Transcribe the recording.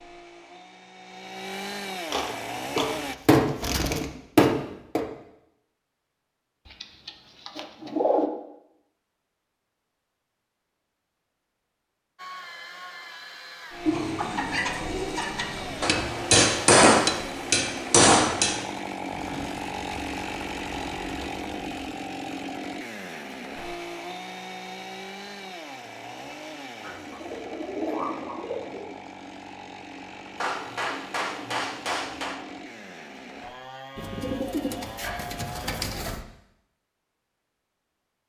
(no speech)